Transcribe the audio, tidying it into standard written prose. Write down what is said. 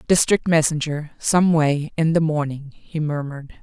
District messenger, some way, in the morning, he murmured.